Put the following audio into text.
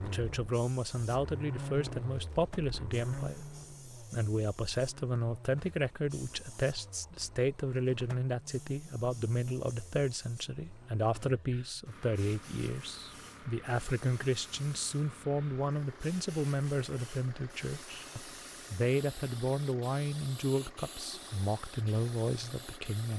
The Church of Rome was undoubtedly the first and most populous of the empire, and we are possessed of an authentic record which attests the state of religion in that city about the middle of the 3rd century, and after a peace of 38 years. The African Christians soon formed one of the principal members of the primitive church. They that had borne the wine in jeweled cups mocked in low voices of the king